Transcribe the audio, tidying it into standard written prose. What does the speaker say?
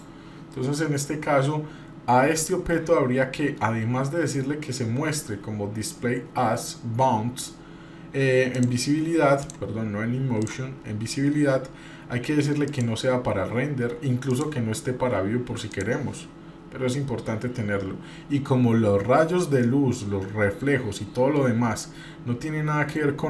Entonces en este caso a este objeto habría que, además de decirle que se muestre como display as bounds en visibilidad, perdón, no en InMotion, en visibilidad, hay que decirle que no sea para render, incluso que no esté para view por si queremos, pero es importante tenerlo. Y como los rayos de luz, los reflejos y todo lo demás no tiene nada que ver con